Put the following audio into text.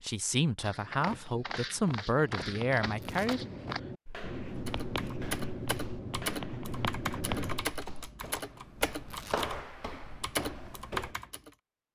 She seemed to have a half-hope that some bird of the air might carry them.